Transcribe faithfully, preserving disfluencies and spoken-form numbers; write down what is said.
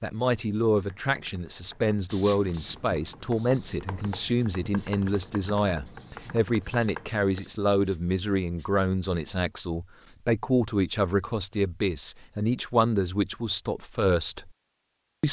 That mighty law of attraction that suspends the world in space torments it and consumes it in endless desire. Every planet carries its load of misery and groans on its axle. They call to each other across the abyss, and each wonders which will stop first.